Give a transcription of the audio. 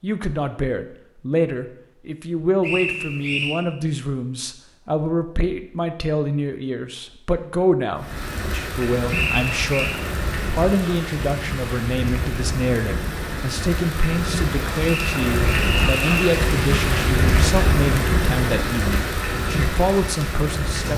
You could not bear it. Later, if you will wait for me in one of these rooms, I will repeat my tale in your ears. But go now, who will, I'm sure, pardon the introduction of her name into this narrative, has taken pains to declare to you that in the expedition she herself made into town that evening, she followed some persons step